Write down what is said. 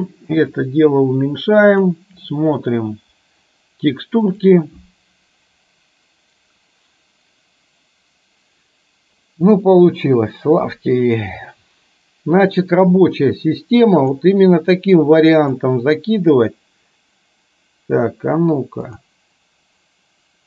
Это дело уменьшаем. Смотрим текстурки. Ну, получилось. Славьте. Значит, рабочая система вот именно таким вариантом закидывать. Так, а ну-ка.